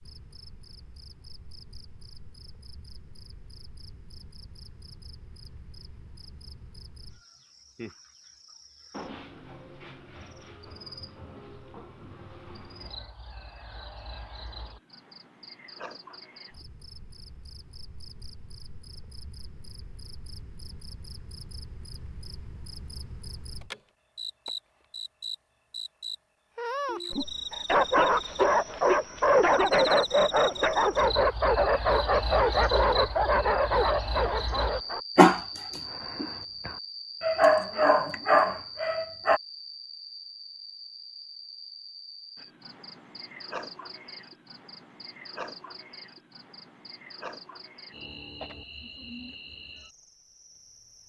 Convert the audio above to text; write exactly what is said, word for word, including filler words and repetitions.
(no speech)